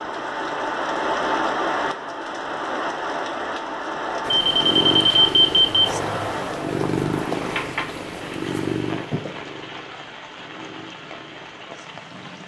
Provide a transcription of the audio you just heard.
(no speech)